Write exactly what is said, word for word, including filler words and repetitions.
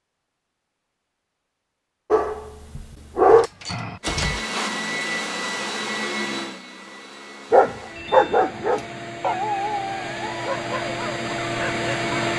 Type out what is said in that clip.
(no speech)